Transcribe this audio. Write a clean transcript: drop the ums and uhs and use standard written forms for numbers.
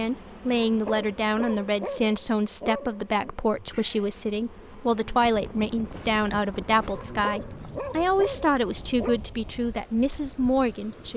laying the letter down on the red sandstone step of the back porch where she was sitting, while the twilight rained down out of a dappled sky. "I always thought it was too good to be true that Mrs. Morgan should